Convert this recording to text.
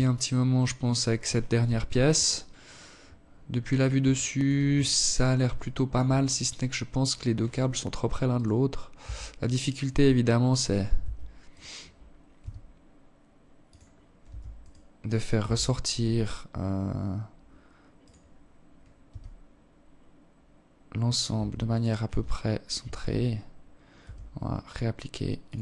Un petit moment je pense avec cette dernière pièce. Depuis la vue dessus, ça a l'air plutôt pas mal, si ce n'est que je pense que les deux câbles sont trop près l'un de l'autre. La difficulté évidemment c'est de faire ressortir l'ensemble de manière à peu près centrée. On va réappliquer une